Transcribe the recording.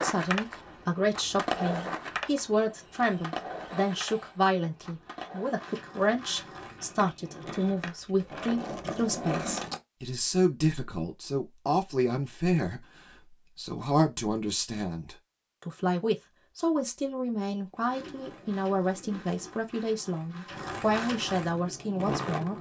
Suddenly a great shock came. His world trembled, then shook violently, and with a quick wrench started to move swiftly through space. It is so difficult, so awfully unfair, so hard to understand. To fly with, so we still remain quietly in our resting place for a few days longer. When we shed our skin once more,